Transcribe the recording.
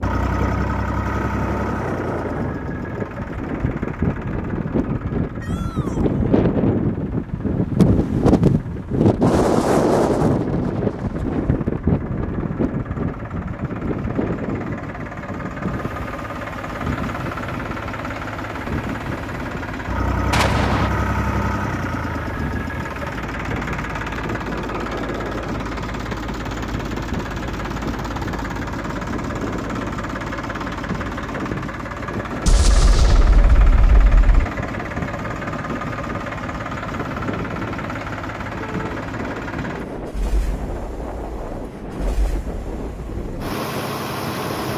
(no speech)